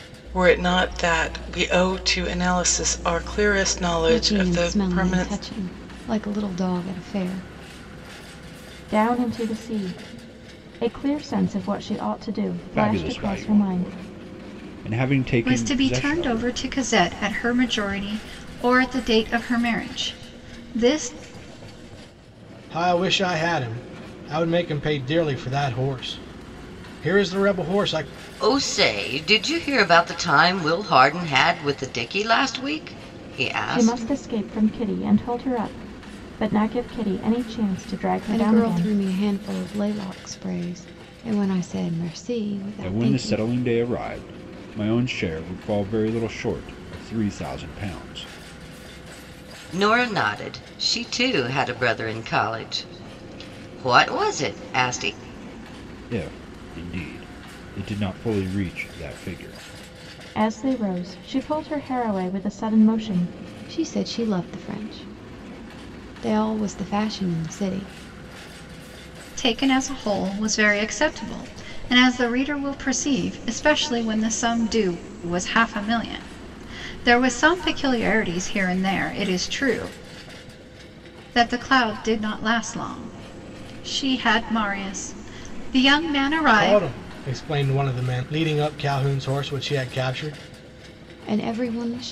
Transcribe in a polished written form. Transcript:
Were it not that we owe to analysis our clearest knowledge of the permanent... touching, like a little dog at a fair. Down into the sea. A clear sense of what she ought to do flashed across her mind. And having taken was to be turned over to Cosette at her majority or at the date of her marriage. This... I wish I had him. I would make him pay dearly for that horse. Here is the rebel horse I... Oh, say, did you hear about the time Will Hardin had with the Dickie last week? He asked. She must escape from Kitty and hold her up, but not give Kitty any chance to drag her down again. And a girl threw me a handful of laylock sprays, and when I said merci without thinking... And when the settling day arrived, my own share would fall very little short of 3,000 pounds. Nora nodded. She, too, had a brother in college. What was it? Asked he. If, indeed, it did not fully reach that figure. As they rose, she pulled her hair away with a sudden motion. She said she loved the French. They all was the fashion in the city. Taken as a whole was very acceptable, and as the reader will perceive, especially when the sum due was $500,000. There was some peculiarities here and there, it is true, that the cloud did not last long. She had Marius. The young man arrived... Caught him, explained one of the men, leading up Calhoun's horse which she had captured. And everyone